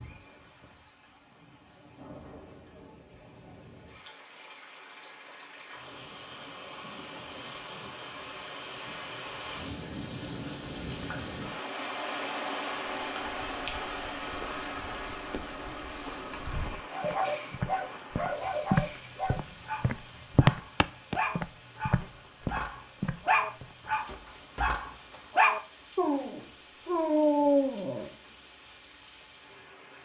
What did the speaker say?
(no speech)